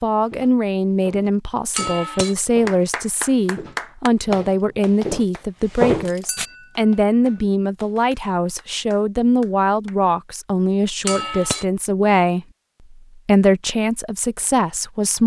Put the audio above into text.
fog and rain made it impossible for the sailors to see until they were in the teeth of the breakers, and then the beam of the lighthouse showed them the wild rocks only a short distance away, and their chance of success was small.